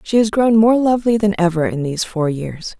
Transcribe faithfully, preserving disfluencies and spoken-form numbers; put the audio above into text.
She has grown more lovely than ever in these four years.